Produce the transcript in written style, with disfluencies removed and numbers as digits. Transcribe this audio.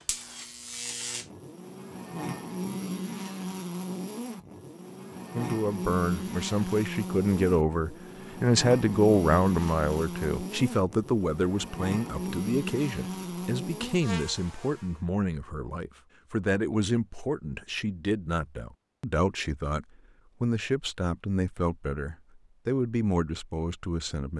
Into a burn or someplace she couldn't get over, and has had to go around a mile or two. She felt that the weather was playing up to the occasion, as became this important morning of her life. For that it was important she did not doubt. Doubt, she thought, when the ship stopped and they felt better, they would be more disposed to a sentiment